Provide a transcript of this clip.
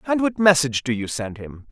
And what message do you send him?